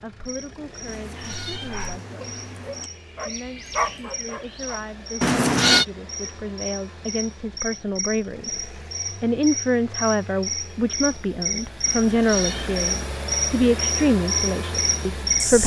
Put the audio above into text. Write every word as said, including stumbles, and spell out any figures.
of political courage he certainly was both. Immense, chiefly, it derived this prejudice which prevailed against his personal bravery. An inference, however, which must be owned, from general experience, to be extremely fallacious. For